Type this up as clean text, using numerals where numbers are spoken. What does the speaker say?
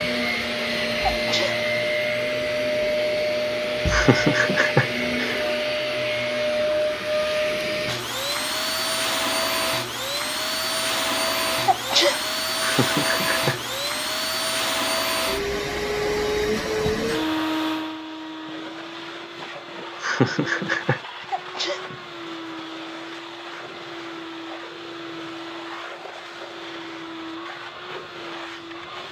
(no speech)